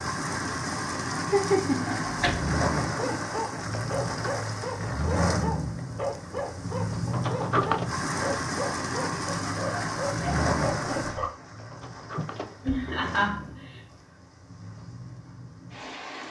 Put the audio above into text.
(no speech)